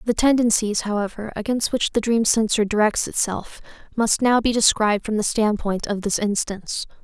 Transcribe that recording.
The tendencies, however, against which the dream sensor directs itself must now be described from the standpoint of this instance.